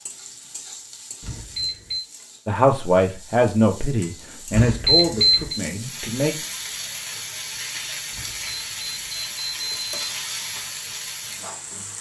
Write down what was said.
The housewife has no pity and has told the cookmaid to make